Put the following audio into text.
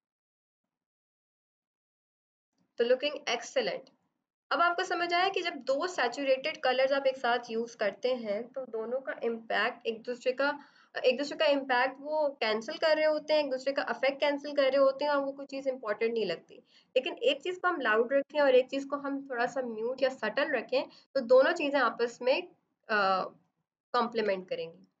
तो looking excellent. अब आपको समझ आया कि जब दो सैचुरेटेड कलर्स आप एक साथ यूज करते हैं तो दोनों का इम्पैक्ट एक दूसरे का इम्पैक्ट वो कैंसिल कर रहे होते हैं, एक दूसरे का अफेक्ट कैंसिल कर रहे होते हैं और वो कोई चीज़ इंपॉर्टेंट नहीं लगती। लेकिन एक चीज़ को हम लाउड रखें और एक चीज़ को हम थोड़ा सा म्यूट या सटल रखें तो दोनों चीज़ें आपस में कॉम्प्लीमेंट करेंगी।